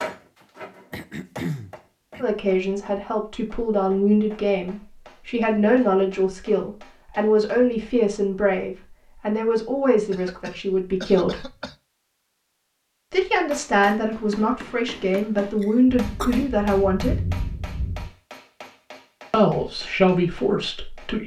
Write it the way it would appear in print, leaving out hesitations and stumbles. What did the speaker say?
On occasions had helped to pull down wounded game. She had no knowledge or skill, and was only fierce and brave, and there was always the risk that she would be killed. Did he understand that it was not fresh game, but the wounded Kulu that I wanted? Elves shall be forced